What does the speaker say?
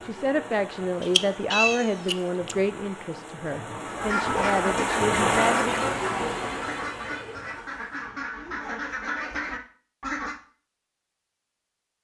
She said affectionately that the hour had been one of great interest to her. Then she added that she would be glad to